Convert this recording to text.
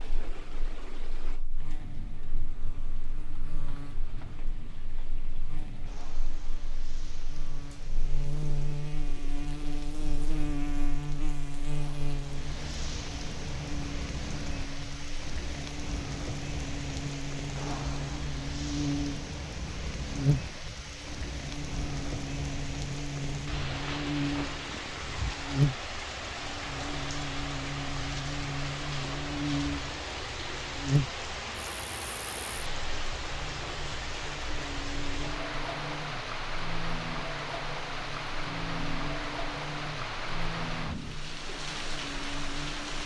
(no speech)